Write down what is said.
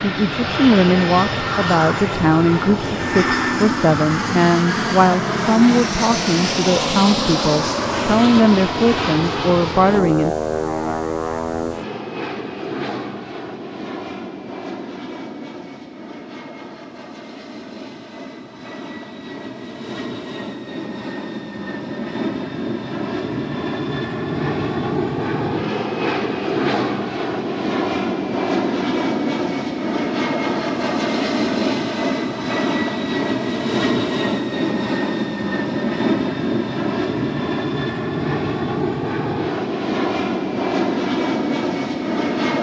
Egyptian women walked about the town in groups of 6 or 7, and, whilst some were talking to the townspeople, telling them their fortunes, or bartering it,